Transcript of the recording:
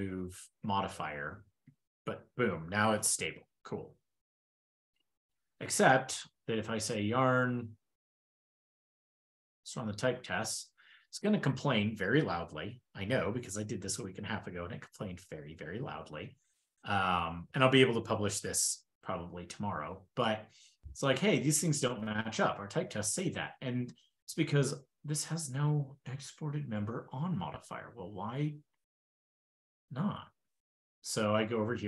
move modifier, but boom, now it's stable. Cool. Except that if I say yarn, so on the type test, it's going to complain very loudly. I know because I did this a week and a half ago and it complained very, very loudly. And I'll be able to publish this probably tomorrow, but it's like, hey, these things don't match up. Our type tests say that. And it's because this has no exported member on modifier. Well, why not? So I go over here.